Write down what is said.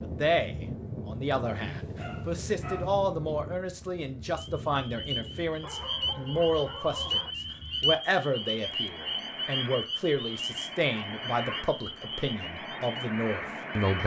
But they, on the other hand, persisted all the more earnestly in justifying their interference in moral questions wherever they appeared, and were clearly sustained by the public opinion of the North.